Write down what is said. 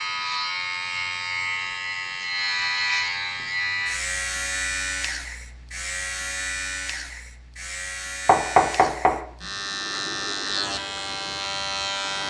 (no speech)